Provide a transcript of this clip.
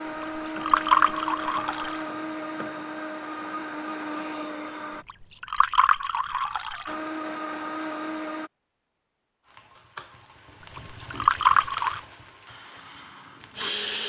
(no speech)